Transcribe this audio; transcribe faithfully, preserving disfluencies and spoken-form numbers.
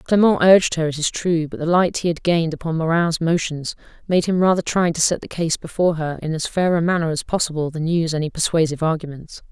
Clement urged her, it is true, but the light he had gained upon Morin's motions made him rather try to set the case before her in as fair a manner as possible than use any persuasive arguments.